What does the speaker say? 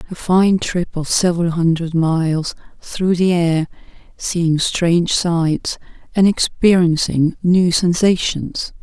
A fine trip of several hundred miles through the air, seeing strange sights and experiencing new sensations.